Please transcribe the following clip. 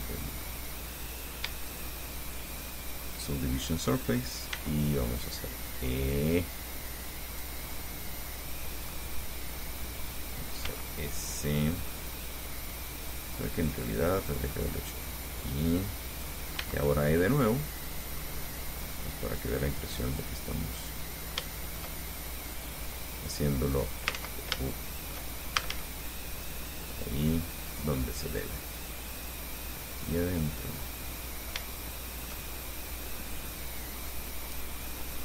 subdivision surface y vamos a hacer S. Creo que en realidad tendría que haberlo hecho aquí y ahora E de nuevo, para que dé la impresión de que estamos haciéndolo ahí donde se debe y adentro.